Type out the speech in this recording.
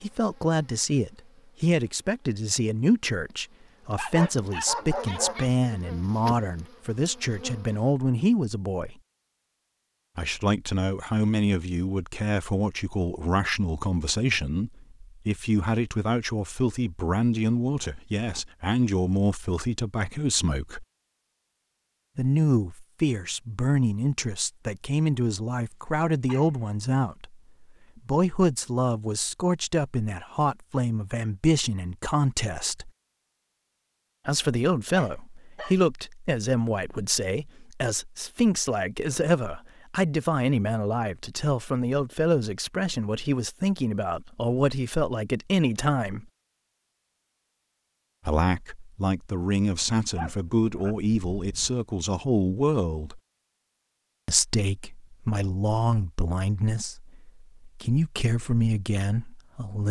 He felt glad to see it. He had expected to see a new church, offensively spick and span and modern, for this church had been old when he was a boy. I should like to know how many of you would care for what you call rational conversation if you had it without your filthy brandy and water, yes, and your more filthy tobacco smoke. The new, fierce, burning interest that came into his life crowded the old ones out. Boyhood's love was scorched up in that hot flame of ambition and contest. As for the old fellow, he looked, as M. White would say, as sphinx-like as ever. I'd defy any man alive to tell from the old fellow's expression what he was thinking about or what he felt like at any time. Alack, like the ring of Saturn, for good or evil, it circles a whole world. Mistake, my long blindness. Can you care for me again, a little?